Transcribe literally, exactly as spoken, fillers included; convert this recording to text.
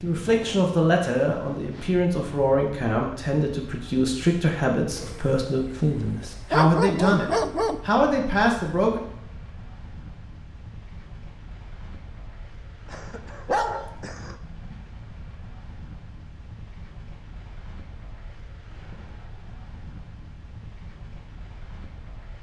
The reflection of the latter on the appearance of Roaring Camp tended to produce stricter habits of personal cleanliness. How had they done it? How had they passed the broken...